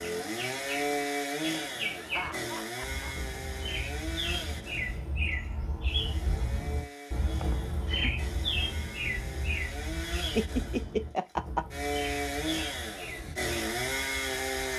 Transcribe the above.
(no speech)